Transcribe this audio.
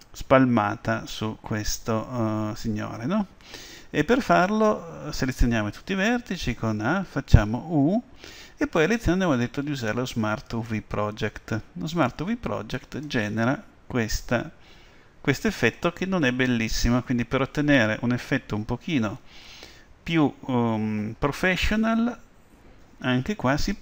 spalmata su questo signore, no? E per farlo selezioniamo tutti i vertici con A, facciamo U e poi all'inizio abbiamo detto di usare lo Smart UV Project. Lo Smart UV Project genera questo effetto che non è bellissimo, quindi per ottenere un effetto un pochino più professional anche qua si